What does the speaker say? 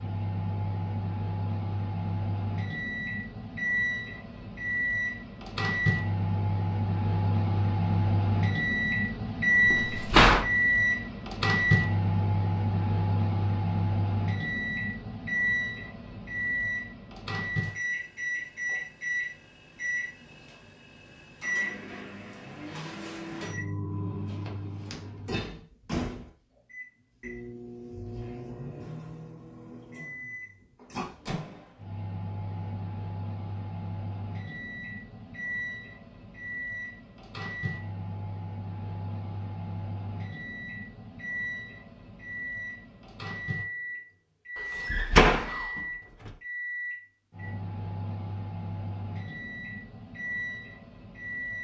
(no speech)